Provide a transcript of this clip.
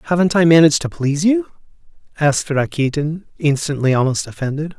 Haven't I managed to please you?" asked Rakitin, instantly almost offended.